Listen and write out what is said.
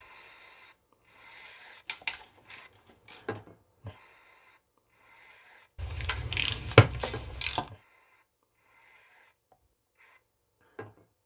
(no speech)